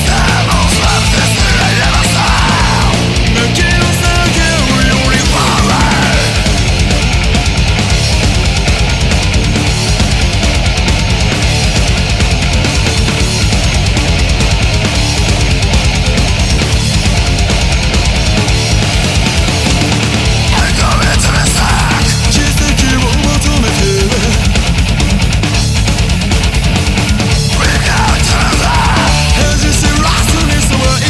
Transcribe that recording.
(no speech)